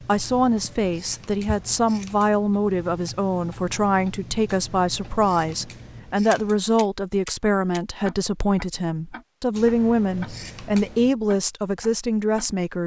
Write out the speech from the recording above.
I saw on his face that he had some vile motive of his own for trying to take us by surprise, and that the result of the experiment had disappointed him. Of living women, and the ablest of existing dressmakers